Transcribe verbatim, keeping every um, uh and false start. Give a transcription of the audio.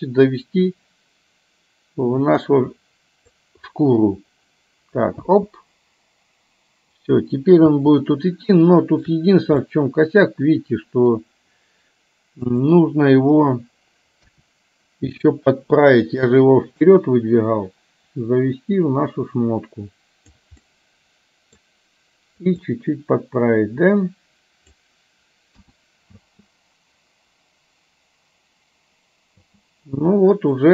довести в нашу шкуру. Так, оп. Все, теперь он будет тут идти, но тут единственное, в чем косяк, видите, что нужно его еще подправить. Я же его вперед выдвигал. Завести в нашу шмотку. И чуть-чуть подправить, да? Ну вот уже